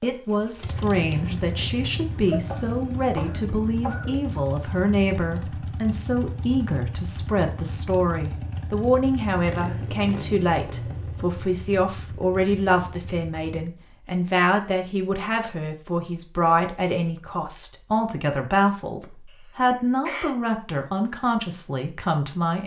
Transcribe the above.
It was strange that she should be so ready to believe evil of her neighbor, and so eager to spread the story. The warning, however, came too late, for Frithiof already loved the fair maiden, and vowed that he would have her for his bride at any cost. Altogether baffled, had not the rector unconsciously come to my